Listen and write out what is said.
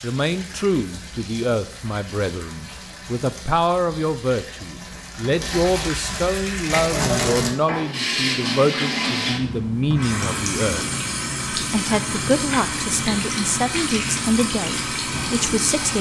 Remain true to the earth, my brethren, with the power of your virtue. Let your bestowing love and your knowledge be devoted to be the meaning of the earth. And had the good luck to spend it in 7 weeks and a day, which was 6